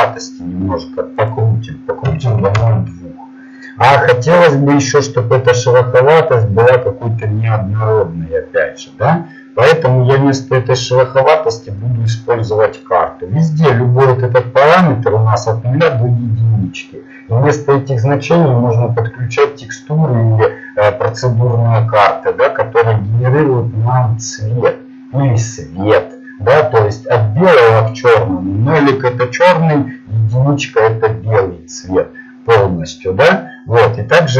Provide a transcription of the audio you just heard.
сжатости немножко покрутим до 0,2. А хотелось бы еще, чтобы эта шероховатость была какой-то неоднородной, опять же, да? Поэтому я вместо этой шероховатости буду использовать карту. Везде любой вот этот параметр у нас от 0 до единички. И вместо этих значений можно подключать текстуры или процедурные карты, да, которые генерируют нам цвет или свет. Да, то есть от белого к черному. 0 это черный, единичка это белый цвет полностью. Да? Вот. И также